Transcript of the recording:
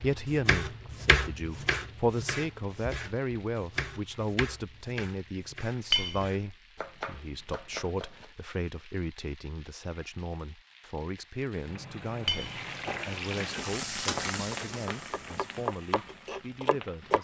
"Yet hear me," said the Jew. "For the sake of that very wealth which thou wouldst obtain at the expense of thy—" He stopped short, afraid of irritating the savage Norman, for experience to guide him, as well as hope that he might again, as formerly, be delivered as